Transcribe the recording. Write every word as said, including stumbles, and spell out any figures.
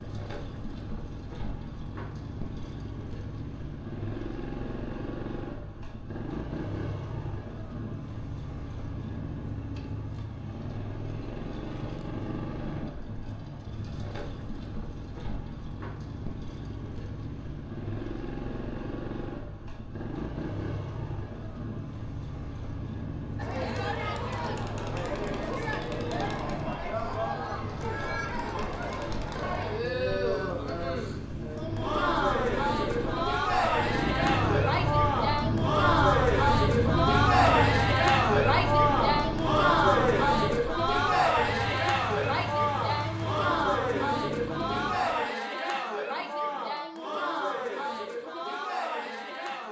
Write this down.